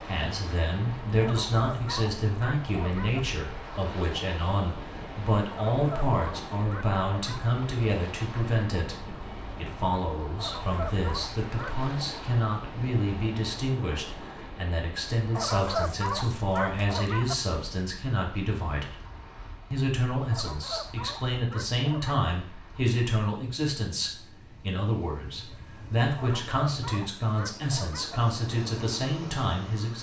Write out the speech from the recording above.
As, then, there does not exist a vacuum in nature, of which anon, but all parts are bound to come together to prevent it, it follows from this that the parts cannot really be distinguished, and that extended substance, in so far as it is substance, cannot be divided. His eternal essence explains at the same time his eternal existence. In other words, that which constitutes God's essence constitutes at the same time his existence.